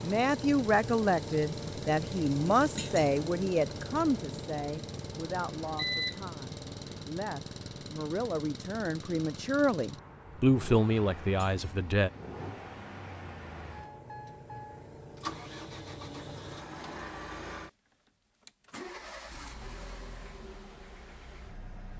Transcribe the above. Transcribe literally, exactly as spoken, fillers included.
Matthew recollected that he must say what he had come to say without loss of time, lest Marilla return prematurely. Blue filmy like the eyes of the dead.